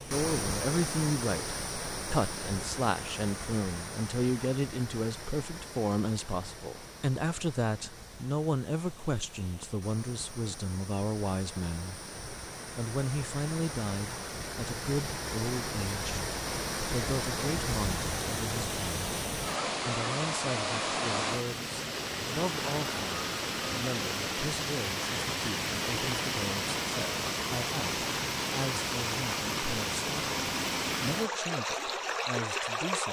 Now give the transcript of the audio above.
Thoroughly everything you write. Cut and slash and prune until you get it into as perfect form as possible. And after that, no one ever questioned the wondrous wisdom of our wise man. And when he finally died, at a good old age, they built a great monument over his tomb, and alongside of it were the words, "Above all things, remember that perseverance is the key that opens the door of success." I asked, as for example, when it started, never change it, as to do so